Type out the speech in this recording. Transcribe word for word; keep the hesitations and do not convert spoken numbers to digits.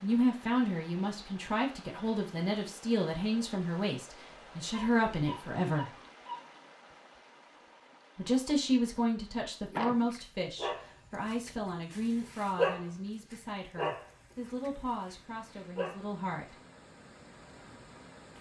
You have found her. You must contrive to get hold of the net of steel that hangs from her waist, and shut her up in it forever. But just as she was going to touch the foremost fish, her eyes fell on a green frog on his knees beside her. His little paws crossed over his little heart.